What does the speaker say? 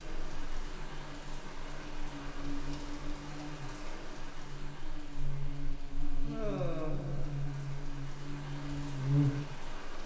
(no speech)